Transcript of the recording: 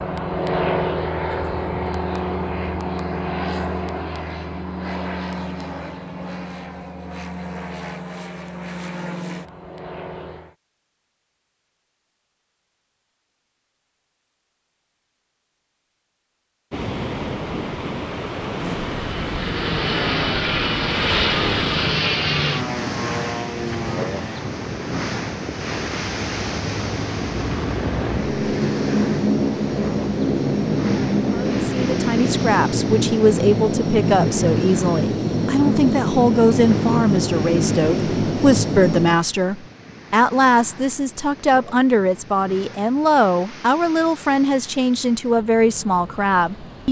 See the tiny scraps which he was able to pick up so easily. "I don't think that hole goes in far, Mr. Raystoke," whispered the master. "At last this is tucked up under its body, and lo, our little friend has changed into a very small crab.